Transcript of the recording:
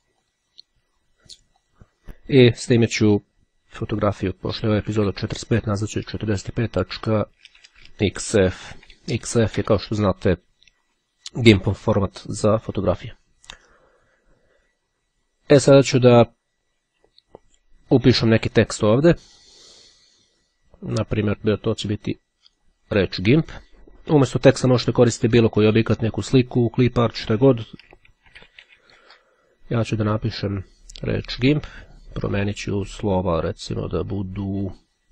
I snimit ću fotografiju pošto je epizoda 45, nazvat ću 45.xf. XF je, kao što znate, GIMP format za fotografije. Sada ću da upišem neki tekst ovdje. Naprimjer, to će biti reč GIMP. Umjesto teksta možete koristiti bilo koji objekat, neku sliku, klipart, šta god. Ja ću da napišem reč GIMP. Promenit ću slova, recimo da budu